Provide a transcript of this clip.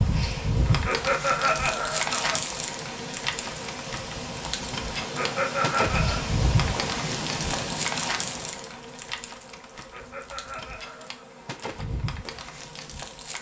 (no speech)